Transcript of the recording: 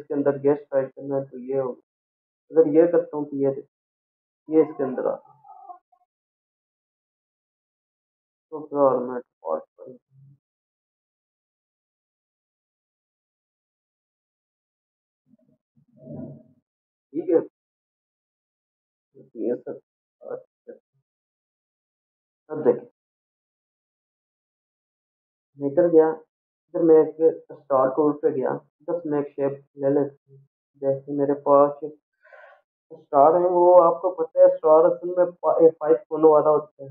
इसके अंदर guest right करना है तो ये होगा, अगर ये करता हूँ तो ये इसके अंदर आता है। तो फॉर्मेट ठीक है, ये सब अब देखें इधर गया, इधर मैं एक स्टार टूल पे गया, बस मैं एक शेप ले लेती हूँ। जैसे मेरे पास स्टार है, वो आपको पता है स्टार असल में 5 कोनों वाला होता है,